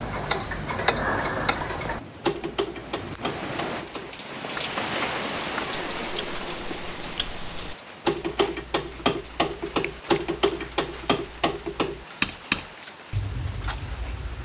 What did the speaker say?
(no speech)